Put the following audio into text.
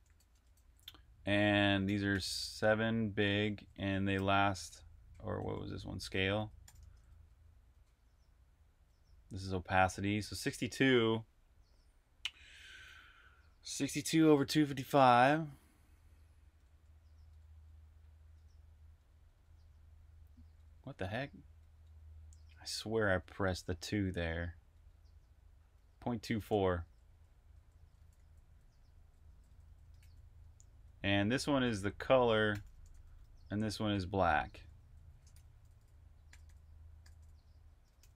And these are 7 big, and they last, or what was this one, scale? This is opacity, so 62 over 255. What the heck? I swear I pressed the 2 there. 0.24. And this one is the color, and this one is black.